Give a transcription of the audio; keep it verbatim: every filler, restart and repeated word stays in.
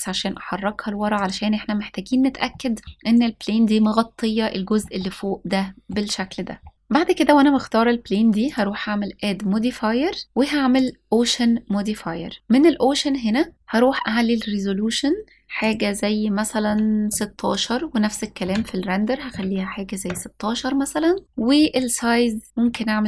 عشان احركها لورا علشان احنا محتاجين نتأكد ان البلين دي مغطية الجزء اللي فوق ده بالشكل ده. بعد كده وانا مختار البلين دي هروح اعمل add modifier وهعمل ocean modifier. من الاوشن هنا هروح اعلي الريزولوشن حاجة زي مثلا ستاشر، ونفس الكلام في الرندر هخليها حاجة زي ستاشر مثلا، والسايز ممكن اعمل